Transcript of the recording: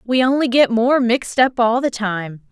We only get more mixed up all the time.